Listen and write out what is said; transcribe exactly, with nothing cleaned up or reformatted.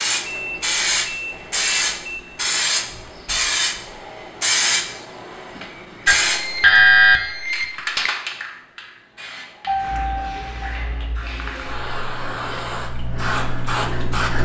(no speech)